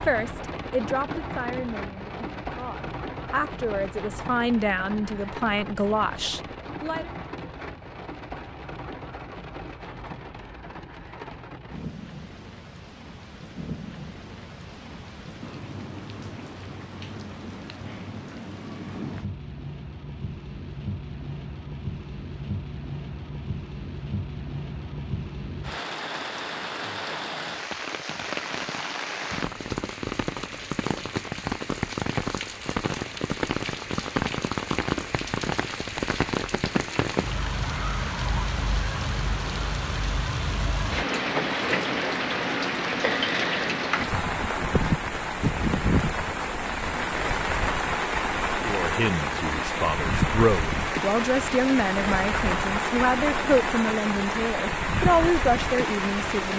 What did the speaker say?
First, it dropped its iron ring into Peter's paw. Afterwards, it was fined down into the pliant galosh. Him to his father's throne. Well-dressed young men of my acquaintance, who had their coat from the London tailor, could always brush their evening suit